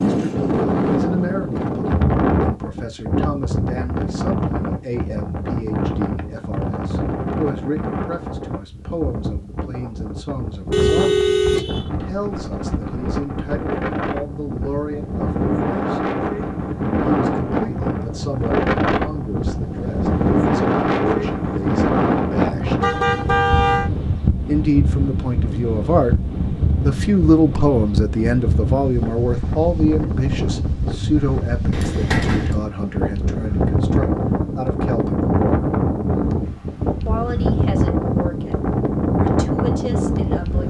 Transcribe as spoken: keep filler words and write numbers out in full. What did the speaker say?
He's an American, Professor Thomas Danley Sutherland, A M, P H D, F R S, who has written a preface to us, Poems of the Plains and Songs of Socrates, tells us that he is entitled to be called the laureate of philosophy. He was completely but somewhat incongruously dressed, with his proportion face abashed. Indeed, from the point of view of art, the few little poems at the end of the volume are worth all the ambitious pseudo-epics that Mister Todhunter has tried to construct out of Celtic lore. Quality has an organ, gratuitous and obligatory.